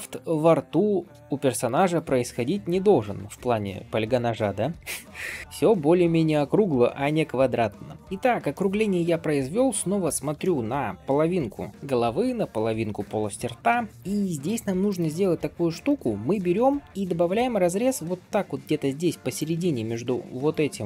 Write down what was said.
во рту у персонажа происходить не должен в плане полигонажа, да? Все более-менее округло, а не квадратно. Итак, округление я произвел, снова смотрю на половинку головы, на половинку полости рта. И здесь нам нужно сделать такую штуку. Мы берем и добавляем разрез вот так вот где-то здесь посередине между вот этим